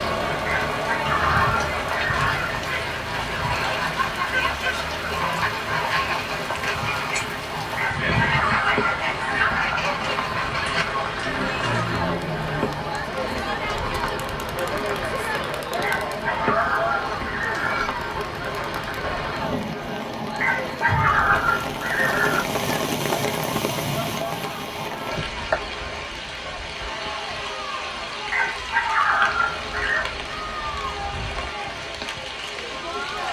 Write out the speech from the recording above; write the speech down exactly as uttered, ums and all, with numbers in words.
(no speech)